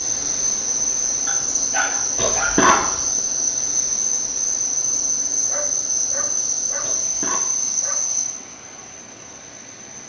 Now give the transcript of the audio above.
(no speech)